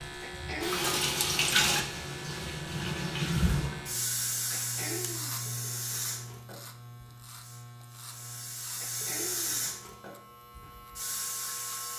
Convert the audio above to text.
(no speech)